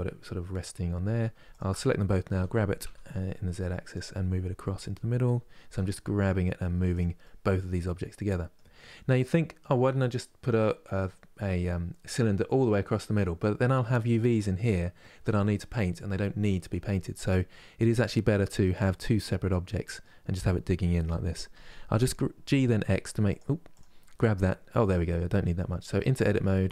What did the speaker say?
got it sort of resting on there. I'll select them both now, grab it in the Z-axis and move it across into the middle. So I'm just grabbing it and moving both of these objects together. Now you think, oh, why didn't I just put a cylinder all the way across the middle? But then I'll have UVs in here that I'll need to paint, and they don't need to be painted. So it is actually better to have two separate objects and just have it digging in like this. I'll just G then X to make, grab that. Oh, there we go. I don't need that much. So into edit mode,